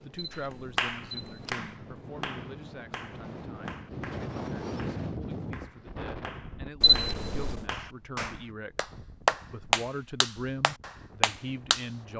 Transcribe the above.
The two travelers then resumed their journey, performing religious acts from time to time, giving offerings, holding feasts for the dead, and at length Gilgamesh returned to Erech. With water to the brim, they heaved in